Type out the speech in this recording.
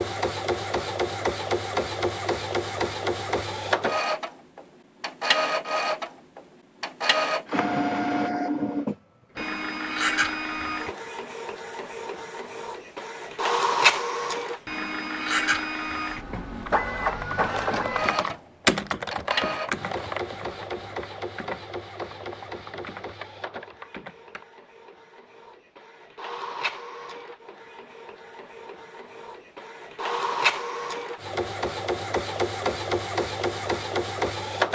(no speech)